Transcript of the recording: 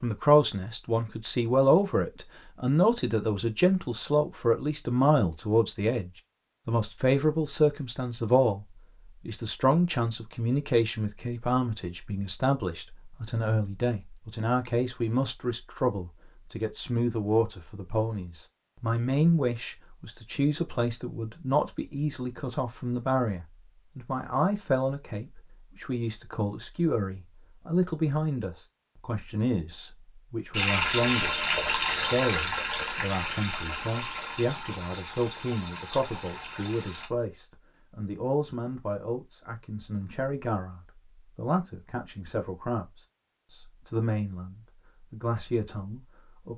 From the crow's nest one could see well over it, and noted that there was a gentle slope for at least a mile towards the edge. The most favourable circumstance of all is the strong chance of communication with Cape Armitage being established at an early day, but in our case we must risk trouble to get smoother water for the ponies. My main wish was to choose a place that would not be easily cut off from the barrier, and my eye fell on a cape which we used to call the Skewery, a little behind us. The question is, which will last longest, Skewery or our temporary site? The afterguard are so keen that the proper boats be were displaced, and the oars manned by Oates, Atkinson and Cherry Garrard, the latter catching several crabs. To the mainland, the Glacier Tongue, up